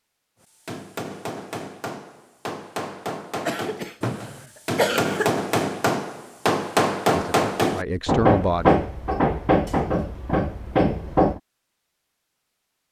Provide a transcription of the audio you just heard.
By external body.